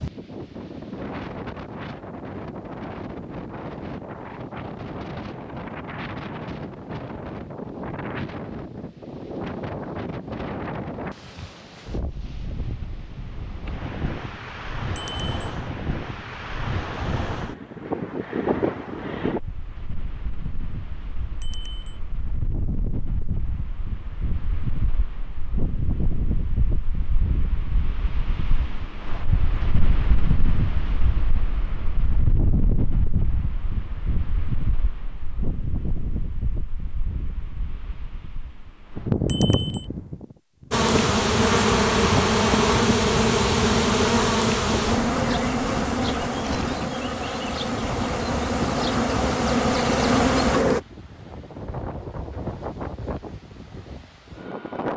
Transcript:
(no speech)